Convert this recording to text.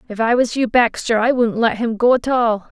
If I was you, Baxter, I wouldn't let him go at all.